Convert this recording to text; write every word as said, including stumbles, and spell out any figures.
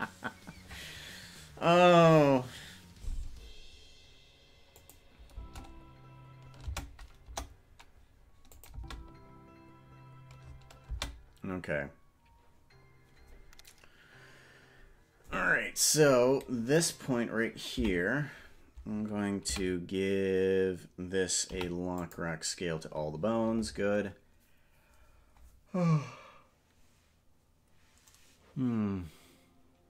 Oh. Okay. Alright, so this point right here, I'm going to give this a lock rock scale to all the bones. Good. hmm.